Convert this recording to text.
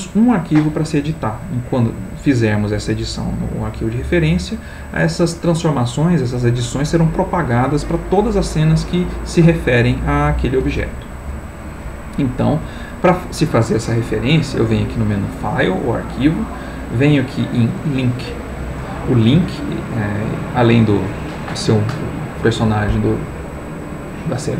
um arquivo para se editar. E quando fizermos essa edição no arquivo de referência, essas transformações, essas edições serão propagadas para todas as cenas que se referem àquele objeto. Então, para se fazer essa referência, eu venho aqui no menu File, ou Arquivo, venho aqui em Link. O link, além do ser um personagem da série